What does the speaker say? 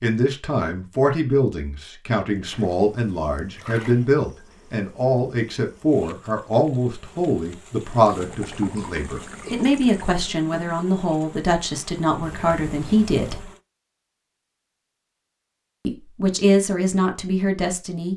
In this time, 40 buildings, counting small and large, have been built, and all except 4 are almost wholly the product of student labor. It may be a question whether on the whole the Duchess did not work harder than he did. Which is or is not to be her destiny,